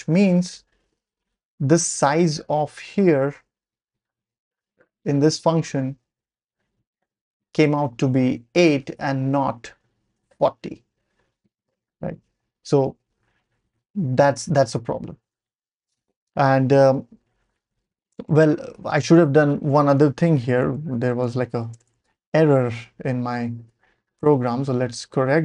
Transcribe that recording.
means this size of here in this function came out to be 8 and not 40, right? So that's a problem. And well, I should have done one other thing here. There was like a error in my program, so let's correct